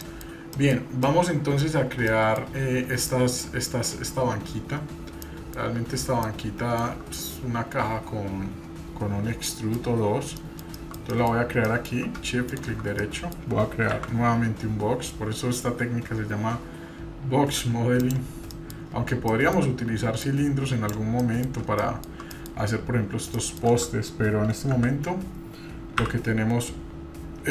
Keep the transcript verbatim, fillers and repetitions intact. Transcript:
Bien, vamos entonces a crear eh, estas, estas, esta banquita. Realmente esta banquita es una caja con, con un extrude o dos. Entonces la voy a crear aquí, shift y clic derecho. Voy a crear nuevamente un box, por eso esta técnica se llama box modeling. Aunque podríamos utilizar cilindros en algún momento para hacer, por ejemplo, estos postes, pero en este momento lo que tenemos